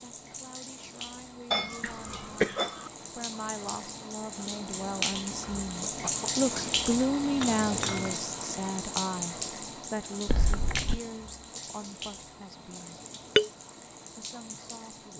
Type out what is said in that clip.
That cloudy shrine we view on high, where my lost love may dwell unseen, looks gloomy now through his sad eye, that looks with tears on what has been. The sun soft